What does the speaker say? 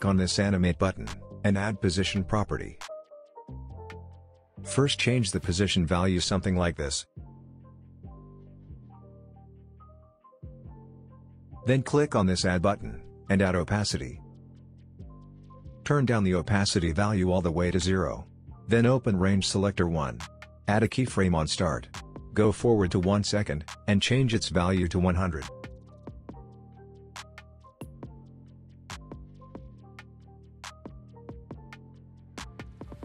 Click on this animate button, and add position property. First change the position value something like this. Then click on this add button, and add opacity. Turn down the opacity value all the way to 0. Then open Range Selector 1. Add a keyframe on start. Go forward to 1 second, and change its value to 100.